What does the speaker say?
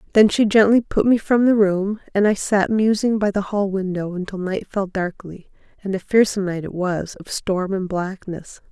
Then she gently put me from the room, and I sat musing by the hall window until night fell darkly, and a fearsome night it was, of storm and blackness.